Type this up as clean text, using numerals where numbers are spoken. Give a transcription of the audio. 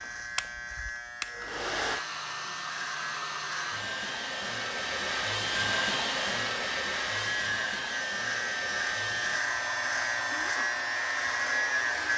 (no speech)